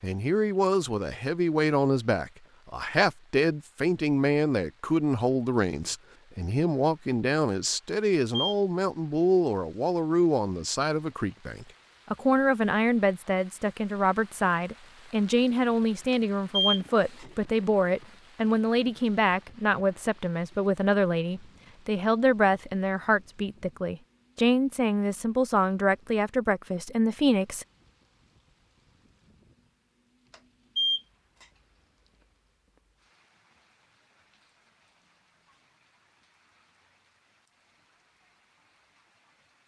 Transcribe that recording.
and here he was with a heavy weight on his back, a half-dead, fainting man that couldn't hold the reins, and him walking down as steady as an old mountain bull or a wallaroo on the side of a creek bank. A corner of an iron bedstead stuck into Robert's side, and Jane had only standing room for 1 foot, but they bore it, and when the lady came back, not with Septimus, but with another lady, they held their breath and their hearts beat thickly. Jane sang this simple song directly after breakfast, and the phoenix,